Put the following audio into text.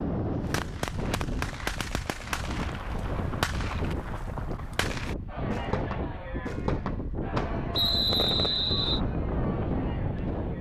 (no speech)